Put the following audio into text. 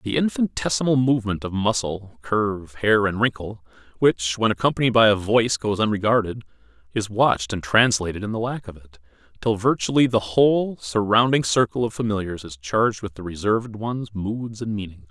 The infinitesimal movement of muscle, curve, hair, and wrinkle, which, when accompanied by a voice, goes unregarded, is watched and translated in the lack of it, till virtually the whole surrounding circle of familiars is charged with the reserved one's moods and meanings.